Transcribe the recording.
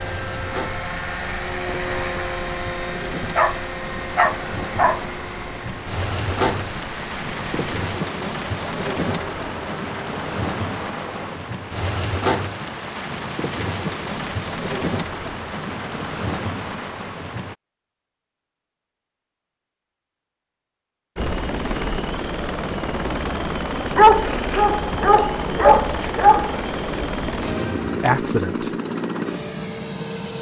Accident.